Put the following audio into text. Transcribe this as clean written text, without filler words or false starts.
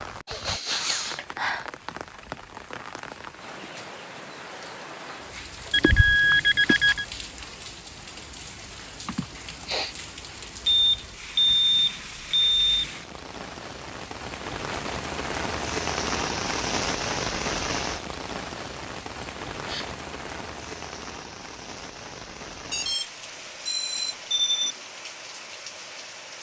(no speech)